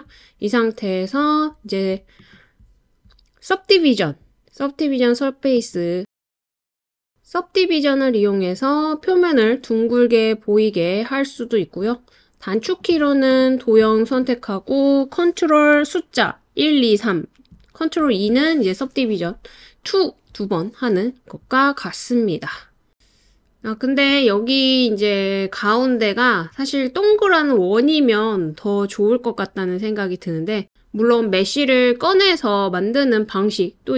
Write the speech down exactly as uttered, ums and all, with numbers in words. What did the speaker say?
이 상태에서 이제 subdivision, subdivision surface, subdivision을 이용해서 표면을 둥글게 보이게 할 수도 있고요. 단축키로는 도형 선택하고 컨트롤 숫자 일, 이, 삼, 컨트롤 이는 이제 subdivision 이 두 번 하는 것과 같습니다. 아, 근데 여기 이제 가운데가 사실 동그란 원이면 더 좋을 것 같다는 생각이 드는데, 물론 메쉬를 꺼내서 만드는 방식도